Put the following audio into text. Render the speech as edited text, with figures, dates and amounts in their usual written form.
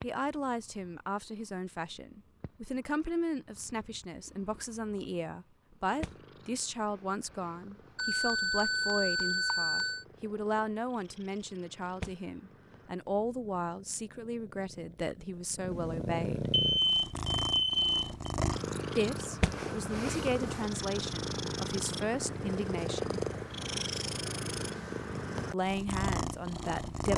He idolised him after his own fashion, with an accompaniment of snappishness and boxes on the ear. But, this child once gone, he felt a black void in his heart. He would allow no one to mention the child to him, and all the while secretly regretted that he was so well obeyed. This was the mitigated translation of his first indignation. Laying hands on that